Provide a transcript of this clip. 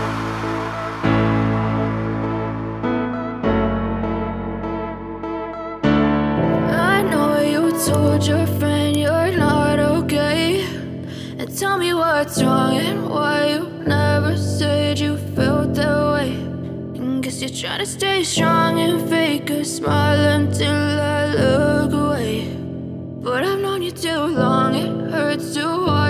I know you told your friend you're not okay, and tell me what's wrong and why you never said you felt that way. And guess you're trying to stay strong and fake a smile until I look away. But I've known you too long, it hurts to watch